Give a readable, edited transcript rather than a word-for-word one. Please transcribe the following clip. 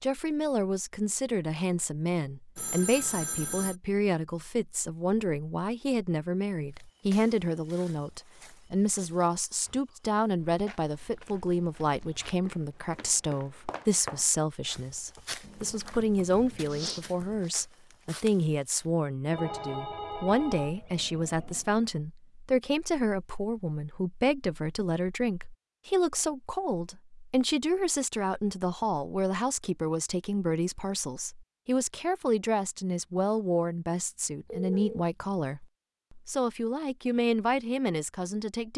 Geoffrey Miller was considered a handsome man, and Bayside people had periodical fits of wondering why he had never married. He handed her the little note, and Mrs. Ross stooped down and read it by the fitful gleam of light which came from the cracked stove. This was selfishness. This was putting his own feelings before hers, a thing he had sworn never to do. One day, as she was at this fountain, there came to her a poor woman who begged of her to let her drink. He looked so cold, and she drew her sister out into the hall where the housekeeper was taking Bertie's parcels. He was carefully dressed in his well-worn best suit and a neat white collar. "So if you like, you may invite him and his cousin to take dinner